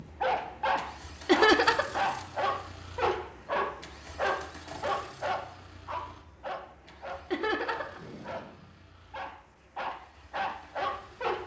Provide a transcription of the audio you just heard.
(no speech)